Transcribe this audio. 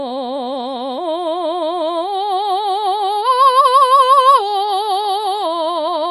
(no speech)